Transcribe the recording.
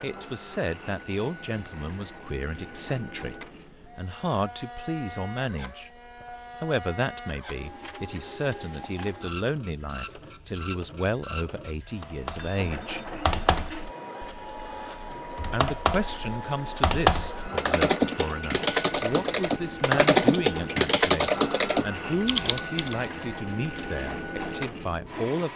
It was said that the old gentleman was queer and eccentric, and hard to please or manage. However that may be, it is certain that he lived a lonely life till he was well over 80 years of age. And the question comes to this, observed the coroner: what was this man doing at that place, and who was he likely to meet there, protected by all of